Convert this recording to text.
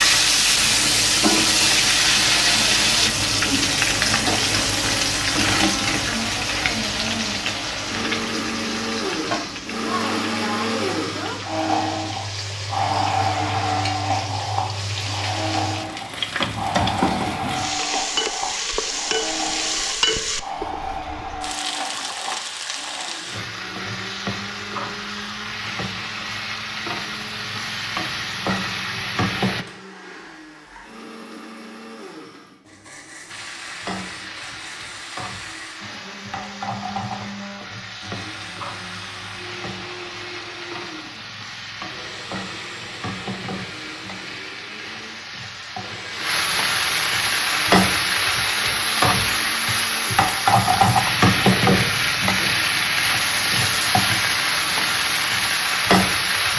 (no speech)